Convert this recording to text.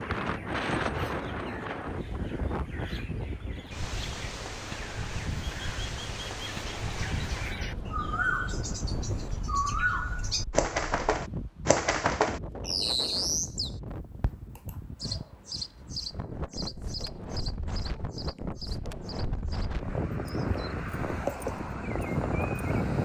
(no speech)